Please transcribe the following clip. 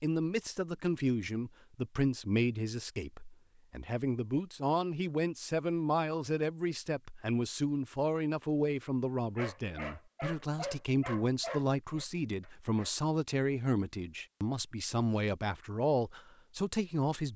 In the midst of the confusion the prince made his escape, and having the boots on he went 7 miles at every step, and was soon far enough away from the robbers' den. But at last he came to whence the light proceeded, from a solitary hermitage. There must be some way up after all, so taking off his